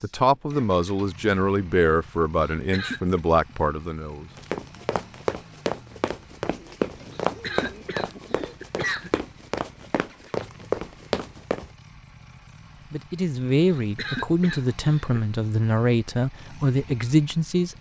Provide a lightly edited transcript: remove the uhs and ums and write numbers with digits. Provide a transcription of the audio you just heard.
The top of the muzzle is generally bare for about an inch from the black part of the nose. But it is varied according to the temperament of the narrator or the exigencies